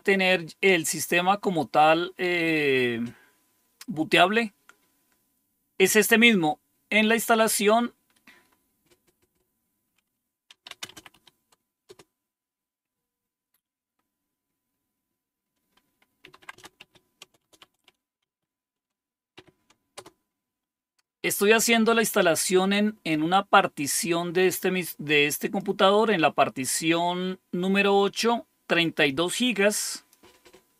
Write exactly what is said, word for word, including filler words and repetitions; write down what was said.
tener el sistema como tal eh, booteable es este mismo. En la instalación estoy haciendo la instalación en, en una partición de este, de este computador, en la partición número ocho, treinta y dos gigas.